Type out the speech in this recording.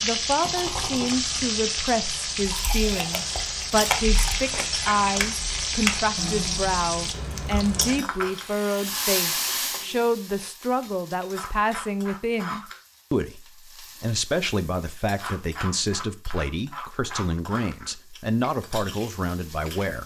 The father seemed to repress his feelings, but his fixed eyes, contracted brow, and deeply furrowed face showed the struggle that was passing within. And especially by the fact that they consist of platy, crystalline grains, and not of particles rounded by wear.